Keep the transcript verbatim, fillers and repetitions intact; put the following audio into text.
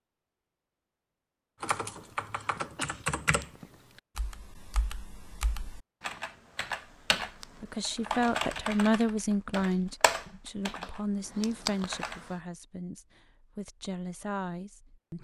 Because she felt that her mother was inclined to look upon this new friendship of her husband's with jealous eyes,